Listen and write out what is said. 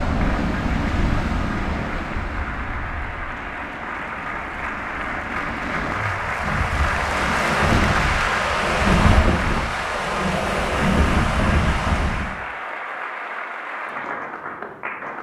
(no speech)